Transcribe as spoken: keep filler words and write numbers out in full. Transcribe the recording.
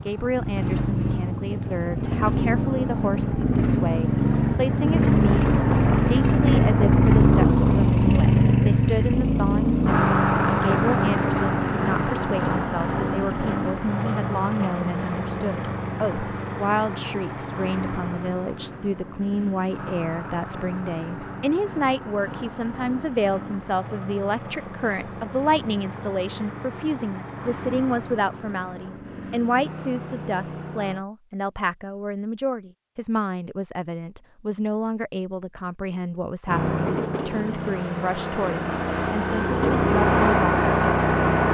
Gabriel Anderson mechanically observed how carefully the horse moved its way, placing its feet daintily as if for the steps of a minuet. They stood in the thawing snow, and Gabriel Anderson could not persuade himself that they were people whom he had long known and understood. Oaths, wild shrieks rained upon the village through the clean white air of that spring day. In his night work, he sometimes avails himself of the electric current of the lighting installation for fusing them. The sitting was without formality, and white suits of duck, flannel, and alpaca were in the majority. His mind, it was evident, was no longer able to comprehend what was happening. Turned green, rushed toward him, and senselessly thrust the revolver against his neck.